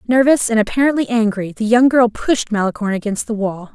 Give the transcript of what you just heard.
Nervous and apparently angry, the young girl pushed Malicorn against the wall.